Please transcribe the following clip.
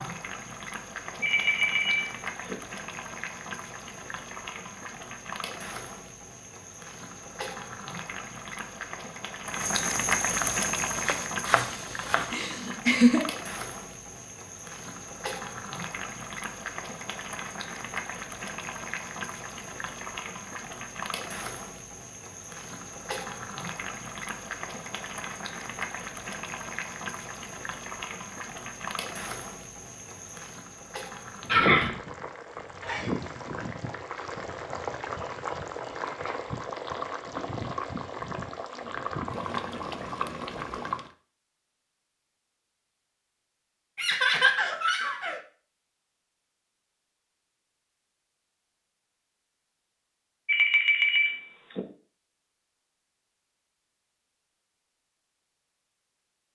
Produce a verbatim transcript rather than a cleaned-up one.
(no speech)